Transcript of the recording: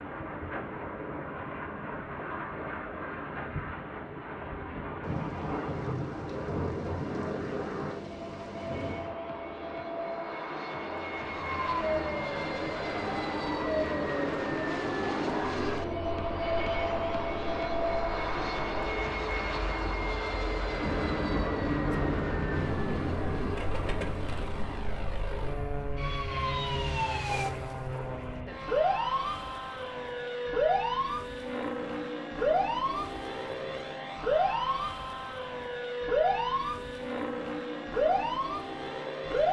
(no speech)